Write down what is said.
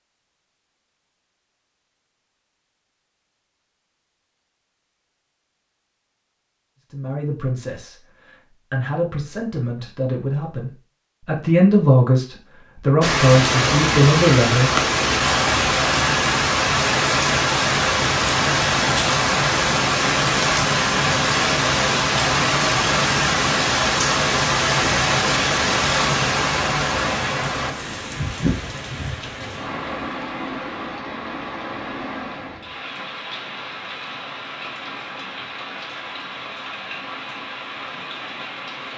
To marry the princess, and had a presentiment that it would happen. At the end of August, the Rock Forest received another letter